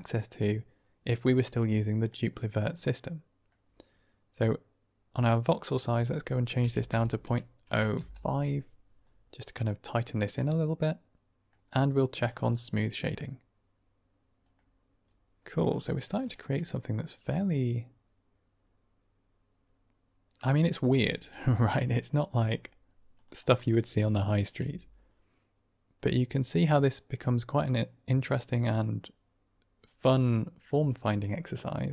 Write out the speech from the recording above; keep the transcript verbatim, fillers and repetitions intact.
access to if we were still using the duplicate system. So on our voxel size, let's go and change this down to zero point zero five, just to kind of tighten this in a little bit. And we'll check on smooth shading. Cool, so we're starting to create something that's fairly... I mean, it's weird, right? It's not like stuff you would see on the high street. But you can see how this becomes quite an interesting and fun form-finding exercise.